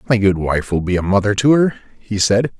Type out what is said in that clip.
My good wife will be a mother to her, he said.